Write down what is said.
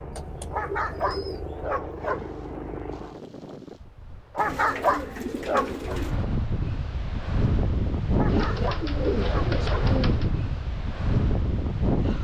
(no speech)